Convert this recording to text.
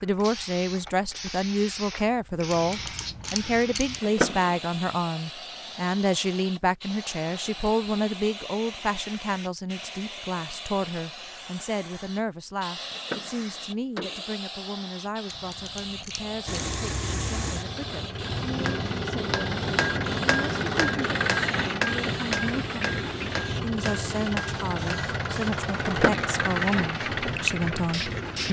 The divorcee was dressed with unusual care for the role, and carried a big lace bag on her arm, and as she leaned back in her chair, she pulled one of the big old-fashioned candles in its deep glass toward her, and said with a nervous laugh, "It seems to me that to bring up a woman as I was brought up only prepares her to take to the simple the quicker." Things are so much harder, so much more complex for a woman, she went on.